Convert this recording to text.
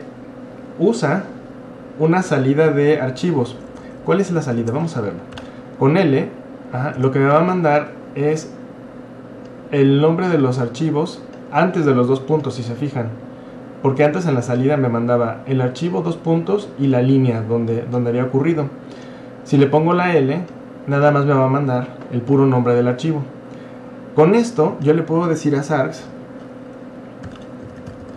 usa una salida de archivos. ¿Cuál es la salida? Vamos a verlo. Con L, lo que me va a mandar es el nombre de los archivos antes de los 2 puntos, si se fijan. Porque antes en la salida me mandaba el archivo 2 puntos y la línea donde había ocurrido. Si le pongo la L, nada más me va a mandar el puro nombre del archivo. Con esto yo le puedo decir a Sargs